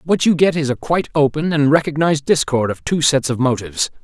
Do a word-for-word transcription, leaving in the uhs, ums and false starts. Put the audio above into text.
What you get is a quite open and recognized discord of two sets of motives.